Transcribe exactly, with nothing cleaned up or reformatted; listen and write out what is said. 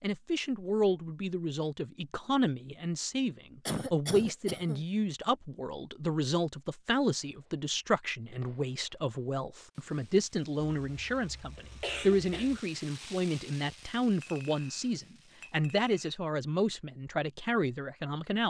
An efficient world would be the result of economy and saving. A wasted and used up world, the result of the fallacy of the destruction and waste of wealth. From a distant loan or insurance company, there is an increase in employment in that town for one season, and that is as far as most men try to carry their economic analysis.